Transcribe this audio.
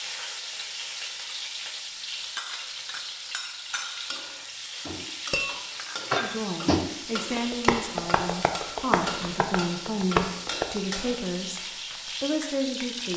Joy, expanding his heart and hot with the feeling clinging to the papers, illustrated weekly